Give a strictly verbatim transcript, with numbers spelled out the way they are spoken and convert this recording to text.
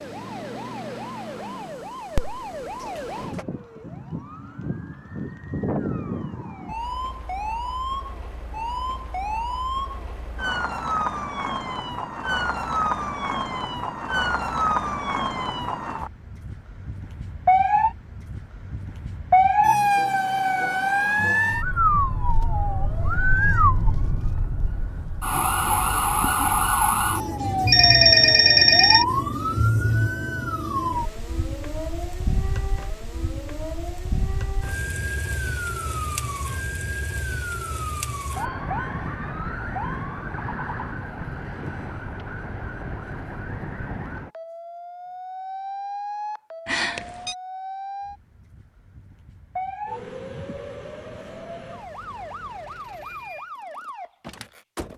(no speech)